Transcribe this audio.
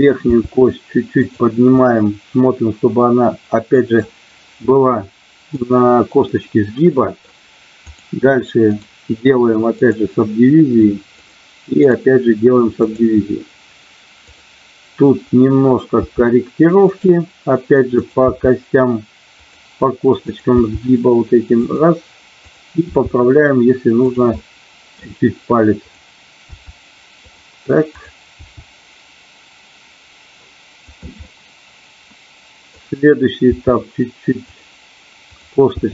верхнюю кость чуть-чуть поднимаем, смотрим, чтобы она опять же была на косточке сгиба. Дальше делаем опять же субдивизии и опять же делаем субдивизии. Тут немножко корректировки, опять же по костям, по косточкам сгиба вот этим раз, и поправляем, если нужно, чуть-чуть палец. Так. Следующий этап, чуть-чуть косточки